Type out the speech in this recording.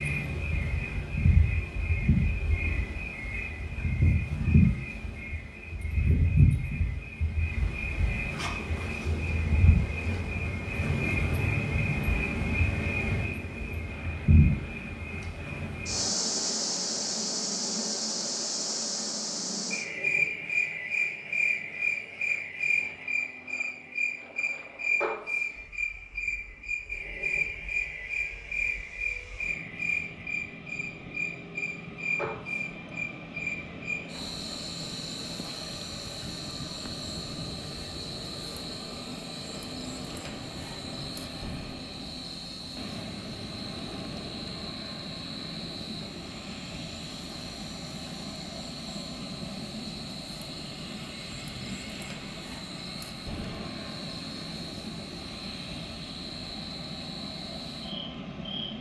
(no speech)